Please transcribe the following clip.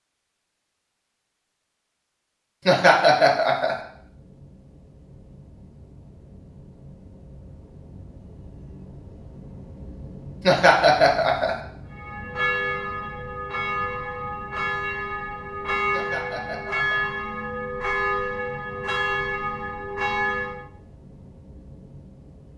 (no speech)